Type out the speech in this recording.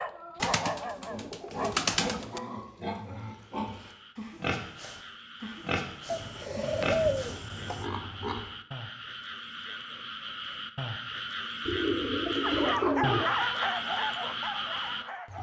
(no speech)